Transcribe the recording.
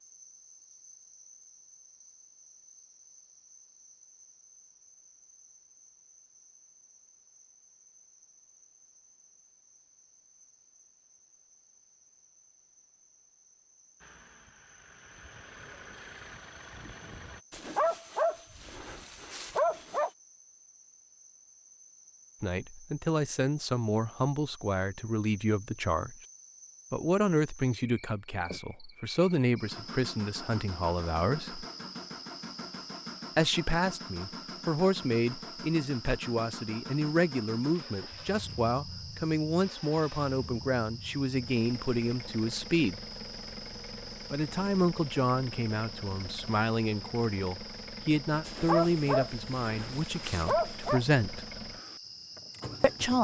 Night until I send some more humble squire to relieve you of the charge. But what on earth brings you to Cub Castle? For so the neighbours have christened this hunting hall of ours. As she passed me, her horse made, in his impetuosity, an irregular movement, just while, coming once more upon open ground, she was again putting him to his speed. By the time Uncle John came out to him, smiling and cordial, he had not thoroughly made up his mind which account to present. But Charles